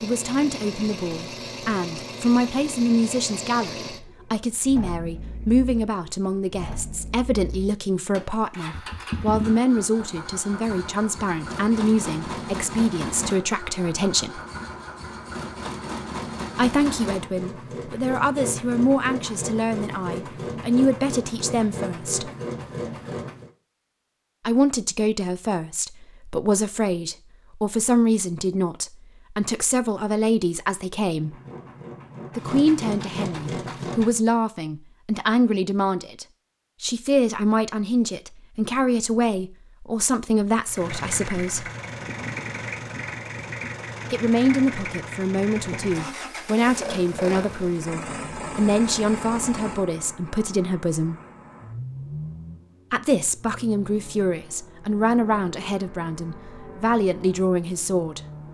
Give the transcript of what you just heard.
It was time to open the ball, and, from my place in the musicians' gallery, I could see Mary moving about among the guests, evidently looking for a partner, while the men resorted to some very transparent and amusing expedients to attract her attention. I thank you, Edwin, but there are others who are more anxious to learn than I, and you had better teach them first. I wanted to go to her first, but was afraid, or for some reason did not, and took several other ladies as they came. The Queen turned to Henry, who was laughing, and angrily demanded. She feared I might unhinge it and carry it away, or something of that sort, I suppose. It remained in the pocket for a moment or two, when out it came for another perusal, and then she unfastened her bodice and put it in her bosom. At this, Buckingham grew furious, and ran around ahead of Brandon, valiantly drawing his sword.